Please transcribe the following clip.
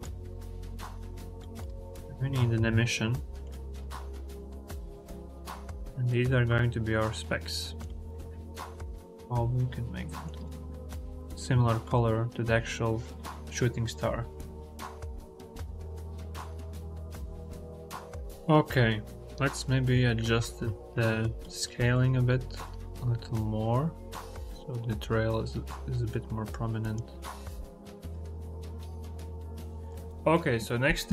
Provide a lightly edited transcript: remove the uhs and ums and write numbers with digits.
We need an emission. And these are going to be our specs. Well, we can make similar color to the actual shooting star. Okay, let's maybe adjust the scaling a bit, a little more, so the trail is a bit more prominent. Okay, so next